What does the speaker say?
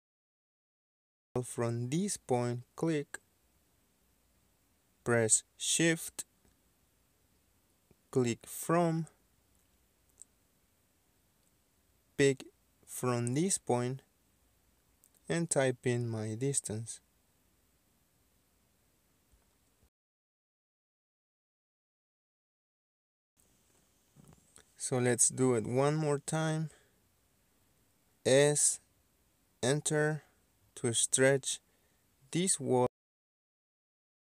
From this point, press Shift, click from, pick from this point, and type in my distance. So let's do it one more time. S, enter to stretch this wall